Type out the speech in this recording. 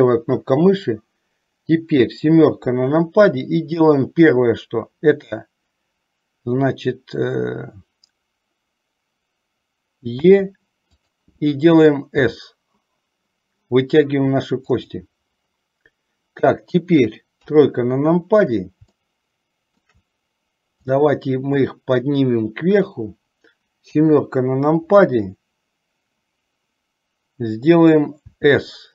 Левая кнопка мыши. Теперь семерка на нампаде. И делаем первое, что это значит Е. И делаем С. Вытягиваем наши кости. Так, теперь тройка на нампаде. Давайте мы их поднимем кверху. Семерка на нампаде. Сделаем S.